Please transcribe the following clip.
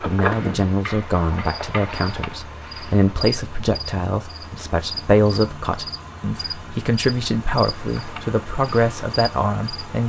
But now the generals are gone back to their counters, and in place of projectiles dispatched bales of cotton. He contributed powerfully to the progress of that arm, and